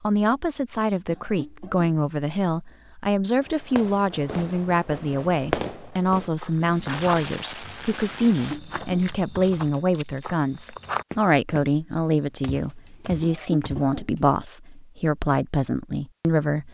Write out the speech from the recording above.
On the opposite side of the creek, going over the hill, I observed a few lodges moving rapidly away, and also some mounted warriors, who could see me, and who kept blazing away with their guns. "Alright, Cody, I'll leave it to you, as you seem to want to be boss," he replied pleasantly. River,